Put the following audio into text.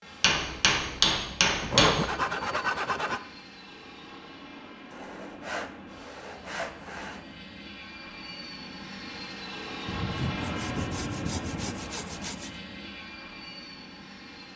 (no speech)